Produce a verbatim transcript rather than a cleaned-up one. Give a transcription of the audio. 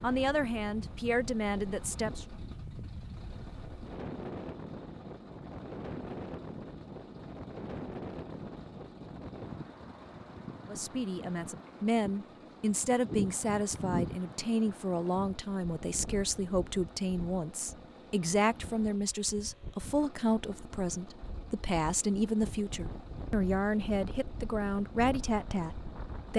On the other hand, Pierre demanded that steps a speedy emancipation. Men, instead of being satisfied in obtaining for a long time what they scarcely hope to obtain once, exact from their mistresses a full account of the present, the past, and even the future. Her yarn head hit the ground, ratty-tat-tat.